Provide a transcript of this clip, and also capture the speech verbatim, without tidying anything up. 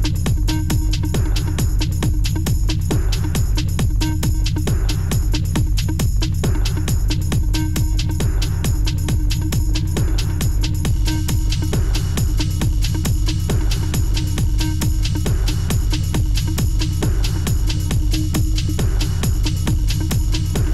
(no speech)